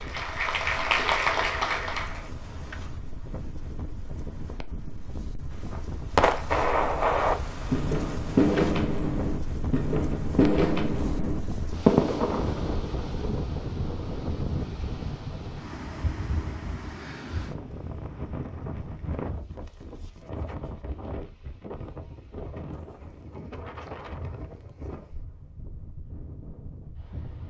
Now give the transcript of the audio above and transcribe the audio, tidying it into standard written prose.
(no speech)